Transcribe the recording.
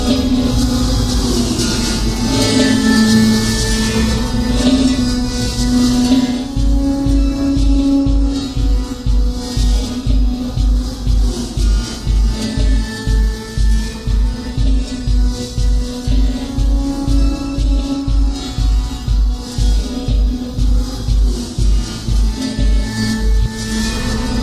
(no speech)